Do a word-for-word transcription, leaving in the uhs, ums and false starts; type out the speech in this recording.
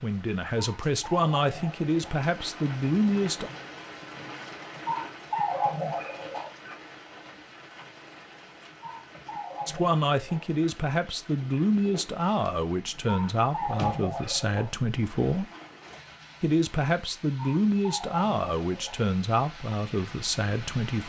When dinner has oppress'd one, I think it is perhaps the gloomiest one, I think it is perhaps the gloomiest hour which turns up out of the sad twenty-four. It is perhaps the gloomiest hour which turns up out of the sad twenty-four.